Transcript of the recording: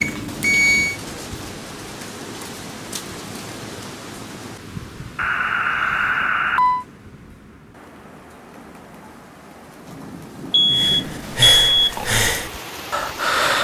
(no speech)